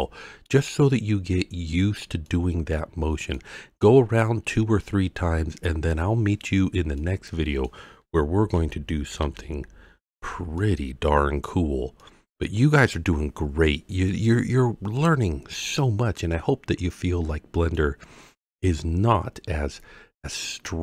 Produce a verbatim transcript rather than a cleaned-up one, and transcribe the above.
just so that you get used to doing that motion. Go around two or three times, and then I'll meet you in the next video where we're going to do something pretty darn cool. But you guys are doing great. You, you're, you're learning so much, and I hope that you feel like Blender is not as, as strong